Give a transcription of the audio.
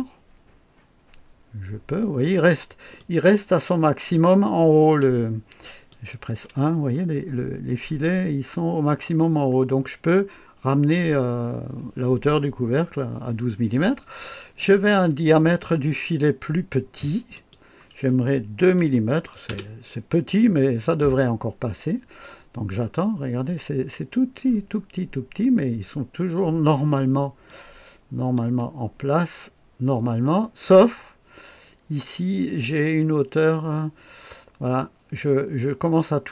Je peux, vous voyez, il reste à son maximum en haut. Je presse 1, vous voyez, les filets, ils sont au maximum en haut. Donc je peux ramener la hauteur du couvercle à 12 mm. Je vais à un diamètre du filet plus petit. J'aimerais 2 mm. C'est petit, mais ça devrait encore passer. Donc j'attends, regardez, c'est tout petit, mais ils sont toujours normalement en place, sauf ici j'ai une hauteur, voilà, je commence à